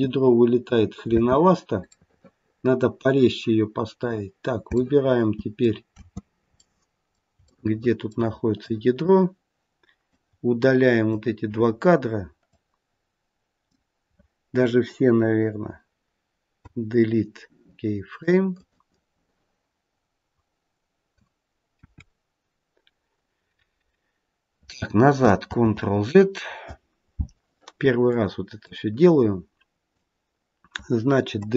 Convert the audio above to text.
Ядро вылетает хреновасто. Надо порезче ее поставить. Так, выбираем теперь, где тут находится ядро. Удаляем вот эти два кадра. Даже все, наверное. Delete keyframe. Так, назад Ctrl-Z. Первый раз вот это все делаю. Значит,